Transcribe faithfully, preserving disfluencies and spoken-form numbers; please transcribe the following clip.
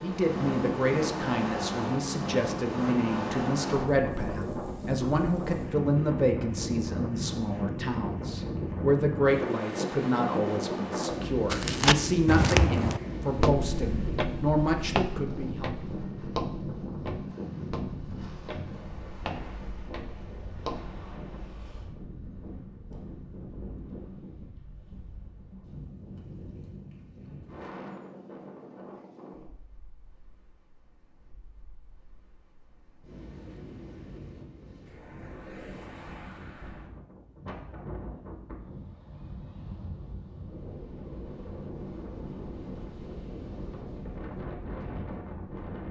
He did me the greatest kindness when he suggested my name to Mister Redpath as one who could fill in the vacancies in the smaller towns, where the great lights could not always be secured. I see nothing in it for boasting, nor much that could be helpful.